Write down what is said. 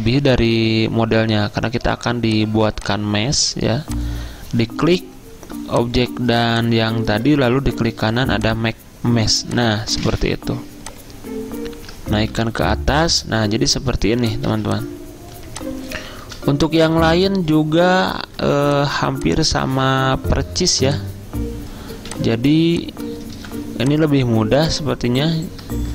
lebih dari modelnya, karena kita akan dibuatkan mesh ya. Diklik objek dan yang tadi, lalu diklik kanan ada make mesh. Nah, seperti itu. Naikkan ke atas. Nah, jadi seperti ini teman-teman. Untuk yang lain juga hampir sama percis ya. Jadi ini lebih mudah sepertinya.